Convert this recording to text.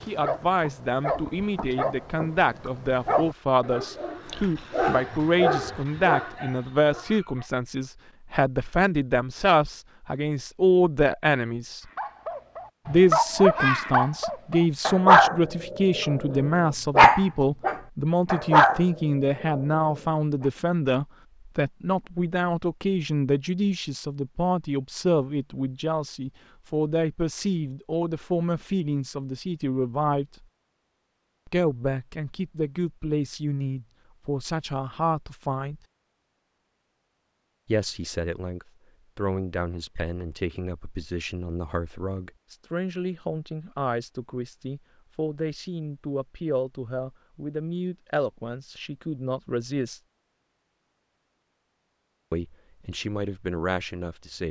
He advised them to imitate the conduct of their forefathers, who, by courageous conduct in adverse circumstances, had defended themselves against all their enemies. This circumstance gave so much gratification to the mass of the people, the multitude thinking they had now found a defender, that not without occasion the judicious of the party observed it with jealousy, for they perceived all the former feelings of the city revived. Go back and keep the good place you need, for such are hard to find. Yes, he said at length, throwing down his pen and taking up a position on the hearth-rug. Strangely haunting eyes to Christie, for they seemed to appeal to her with a mute eloquence she could not resist. And she might have been rash enough to say